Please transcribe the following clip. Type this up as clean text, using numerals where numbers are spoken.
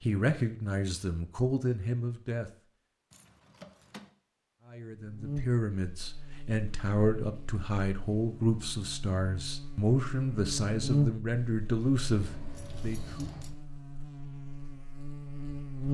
He recognized them, called in him of death, higher than the pyramids, and towered up to hide whole groups of stars. Motion the size of them rendered delusive. They